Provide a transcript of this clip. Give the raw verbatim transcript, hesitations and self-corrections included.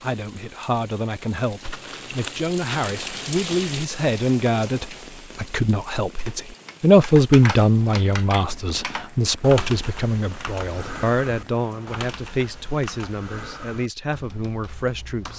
I don't hit harder than I can help, and if Jonah Harris would leave his head unguarded, I could not help hitting. Enough has been done, my young masters, and the sport is becoming a broil. Guard at dawn would have to face twice his numbers, at least half of whom were fresh troops.